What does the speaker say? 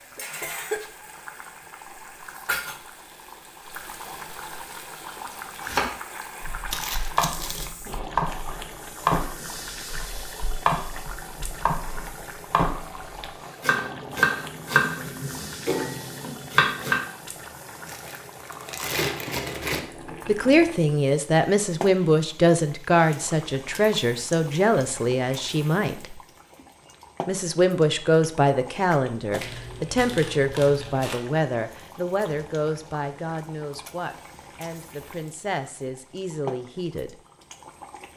The clear thing is that Mrs. Wimbush doesn't guard such a treasure so jealously as she might. Mrs. Wimbush goes by the calendar, the temperature goes by the weather goes by God knows what, and the princess is easily heated.